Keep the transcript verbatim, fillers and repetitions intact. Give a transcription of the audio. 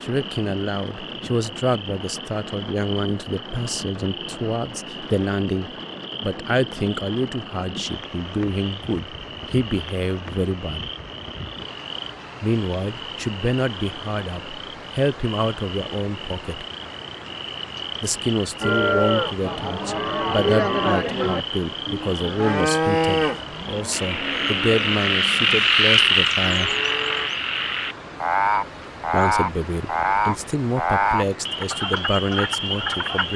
Shrieking aloud, she was dragged by the startled young man into the passage and towards the landing. But I think a little hardship will do him good. He behaved very bad. Meanwhile, should Bernard be hard up, help him out of your own pocket. The skin was still warm to the touch, but that might have been because the room was heated. Also, the dead man was seated close to the fire, answered Beryl, and still more perplexed as to the baronet's motive for